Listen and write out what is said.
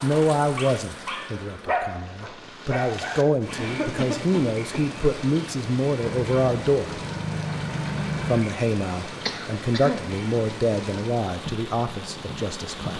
No, I wasn't, interrupted Conrad, but I was going to because he knows he put Moots' mortar over our door. From the haymow, and conducted me more dead than alive to the office of Justice Clapp.